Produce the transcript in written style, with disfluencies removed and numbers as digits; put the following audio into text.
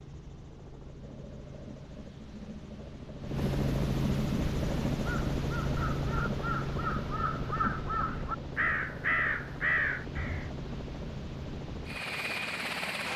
(no speech)